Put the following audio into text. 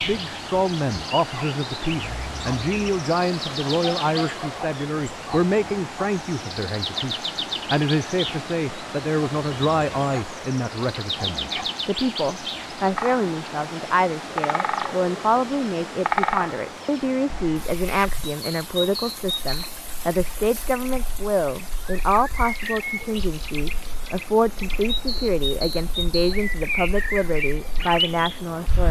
Big, strong men, officers of the peace, and genial giants of the Royal Irish Constabulary were making frank use of their handkerchiefs, and it is safe to say that there was not a dry eye in that record assemblage. The people, by throwing themselves into either scale, will infallibly make it preponderate. It will be received as an axiom in our political system that the state's governments will, in all possible contingencies, afford complete security against invasion to the public liberty by the national authority.